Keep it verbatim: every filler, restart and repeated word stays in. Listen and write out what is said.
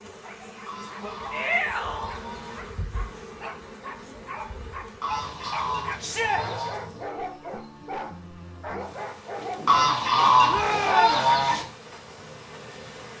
(no speech)